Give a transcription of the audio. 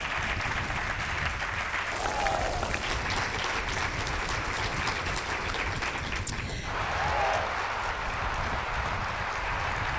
(no speech)